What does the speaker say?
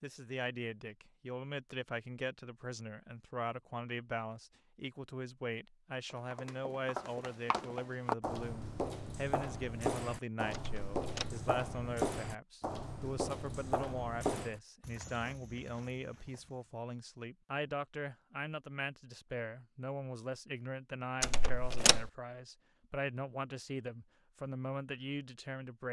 This is the idea, Dick. You'll admit that if I can get to the prisoner and throw out a quantity of ballast equal to his weight, I shall have in no wise alter the equilibrium of the balloon. Heaven has given him a lovely night, Joe, his last on earth perhaps. He will suffer but little more after this, and his dying will be only a peaceful falling asleep. Aye, Doctor, I am not the man to despair. No one was less ignorant than I of the perils of the enterprise, but I did not want to see them, from the moment that you determined to break